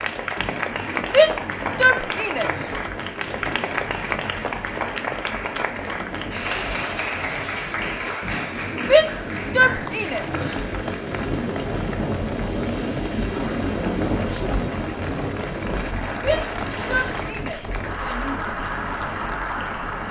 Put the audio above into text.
Mr. Penis. Mr. Penis.